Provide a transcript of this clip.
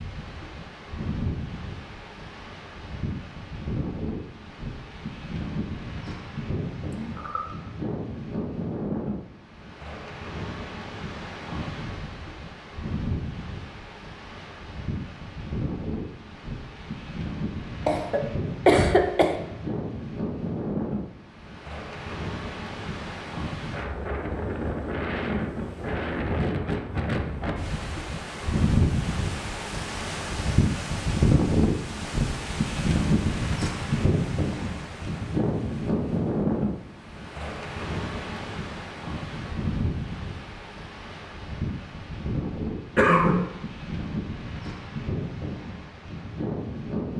(no speech)